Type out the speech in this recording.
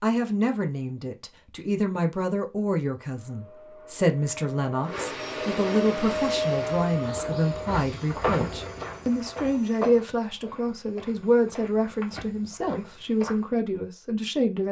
"I have never named it to either my brother or your cousin," said Mr. Lenox, with a little professional dryness of implied reproach. When the strange idea flashed across her that his words had reference to himself, she was incredulous and ashamed of